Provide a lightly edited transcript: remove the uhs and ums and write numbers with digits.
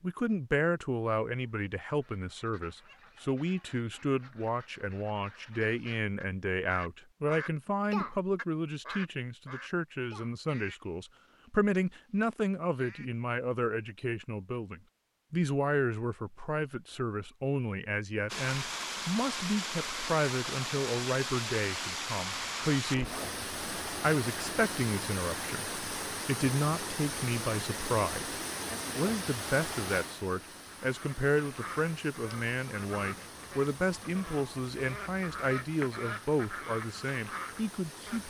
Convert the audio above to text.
We couldn't bear to allow anybody to help in this service, so we too stood watch and watch day in and day out, where I confined public religious teachings to the churches and the Sunday schools, permitting nothing of it in my other educational buildings. These wires were for private service only as yet, and must be kept private until a riper day should come. For you see, I was expecting this interruption. It did not take me by surprise. What is the best of that sort, as compared with the friendship of man and wife, where the best impulses and highest ideals of both are the same? He could keep